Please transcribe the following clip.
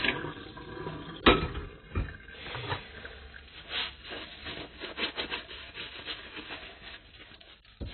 (no speech)